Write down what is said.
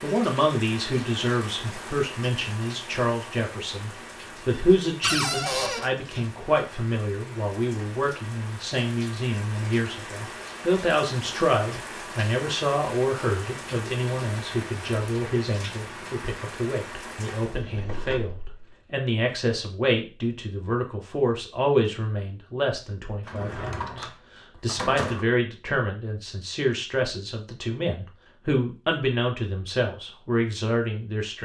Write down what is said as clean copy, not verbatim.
One among these who deserves first mention is Charles Jefferson, with whose achievements I became quite familiar while we were working in the same museum many years ago. Though thousands tried, I never saw or heard of anyone else who could juggle his angle or pick up the weight. The open hand failed, and the excess of weight due to the vertical force always remained less than 25 pounds, despite the very determined and sincere stresses of the two men, who, unbeknown to themselves, were exerting their strength